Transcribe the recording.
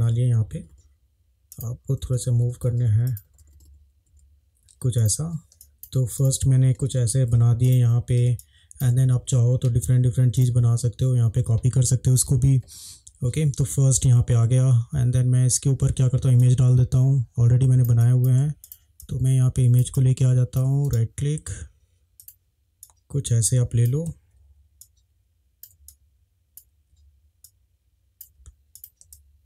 बना लिए। यहाँ पे आपको थोड़ा सा मूव करने हैं कुछ ऐसा। तो फर्स्ट मैंने कुछ ऐसे बना दिए यहाँ पे, एंड देन आप चाहो तो डिफरेंट चीज़ बना सकते हो, यहाँ पे कॉपी कर सकते हो उसको भी। ओके, तो फर्स्ट यहाँ पे आ गया, एंड देन मैं इसके ऊपर क्या करता हूँ, इमेज डाल देता हूँ। ऑलरेडी मैंने बनाए हुए हैं, तो मैं यहाँ पे इमेज को लेके आ जाता हूँ, राइट क्लिक, कुछ ऐसे आप ले लो।